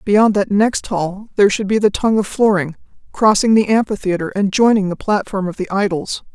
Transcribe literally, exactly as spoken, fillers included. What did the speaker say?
Beyond that next hall, there should be the tongue of flooring, crossing the amphitheater and joining the platform of the idols.